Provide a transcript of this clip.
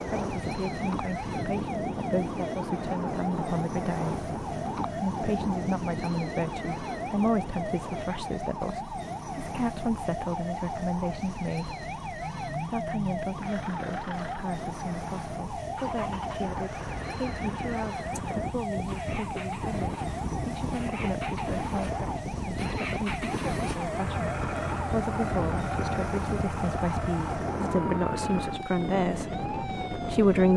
Those that also turn the hand upon the gridiron. And if patience is not my dominant virtue, I am always tempted to thrash those devils. His account once settled and his recommendations made, D'Artagnan thought of making the return to Paris as soon as possible. For that, he added, it takes me 2 hours to inform me he was taken in 10 minutes. Each of them looking up to his first night breakfast and constructing his features in fashion. Was of his whole anxious to abridge the distance by speed, as it would not assume such grand airs. She would ring